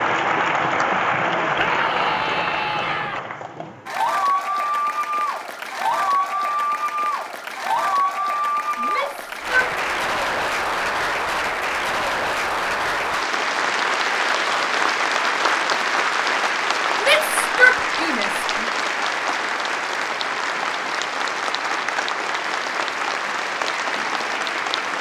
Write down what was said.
(no speech)